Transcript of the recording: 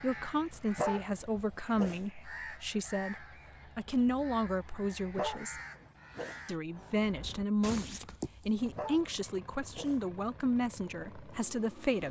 "Your constancy has overcome me," she said. "I can no longer oppose your wishes." Sirrah vanished in a moment, and he anxiously questioned the welcome messenger as to the fate of